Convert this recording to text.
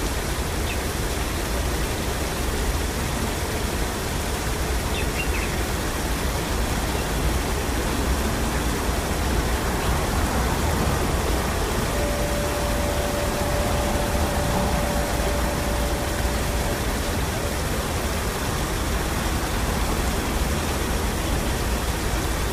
(no speech)